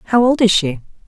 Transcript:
How old is she?